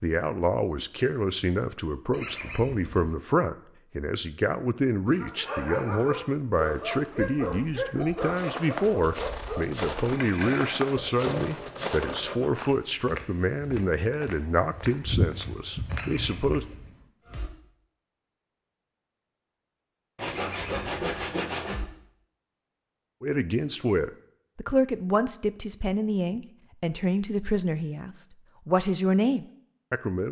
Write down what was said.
The outlaw was careless enough to approach the pony from the front, and as he got within reach, the young horseman, by a trick that he had used many times before, made the pony rear so suddenly that his forefoot struck the man in the head and knocked him senseless. They supposed wet against wet. The clerk at once dipped his pen in the ink, and turning to the prisoner, he asked, "What is your name?" Sacramento.